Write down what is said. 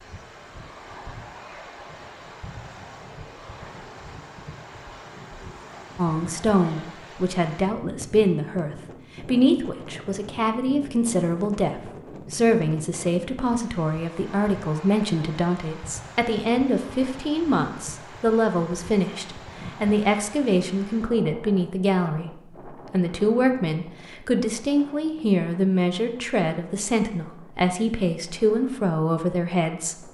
Long stone, which had doubtless been the hearth, beneath which was a cavity of considerable depth, serving as a safe depository of the articles mentioned to Dantes. At the end of 15 months, the level was finished, and the excavation completed beneath the gallery, and the 2 workmen could distinctly hear the measured tread of the sentinel as he paced to and fro over their heads.